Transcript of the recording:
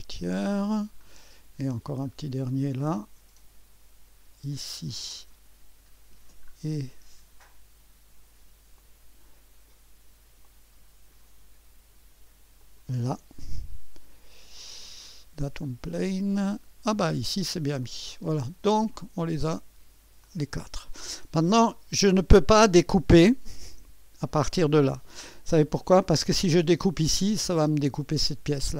tiers. Et encore un petit dernier là, ici. Et là. Datum plane. Ah bah ici c'est bien mis. Voilà, donc on les a les 4. Maintenant, je ne peux pas découper à partir de là. Vous savez pourquoi? Parce que si je découpe ici, ça va me découper cette pièce-là.